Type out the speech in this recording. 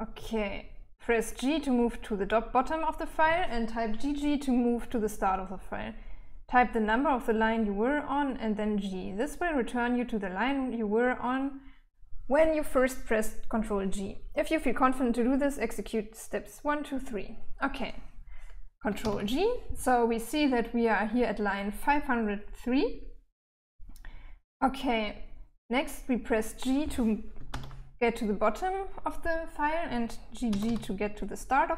Okay, press G to move to the bottom of the file and type GG to move to the start of the file. Type the number of the line you were on and then G. This will return you to the line you were on when you first pressed Ctrl G. If you feel confident to do this, execute steps 1, 2, 3. Okay, Ctrl G. So we see that we are here at line 503. Okay, next we press G to get to the bottom of the file and GG to get to the start of